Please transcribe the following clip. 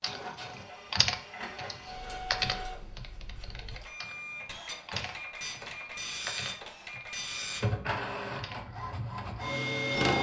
(no speech)